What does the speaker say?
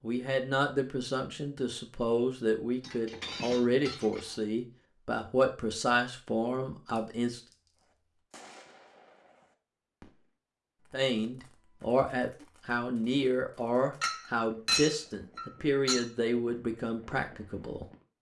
We had not the presumption to suppose that we could already foresee by what precise form of attained, or at how near or how distant a period they would become practicable.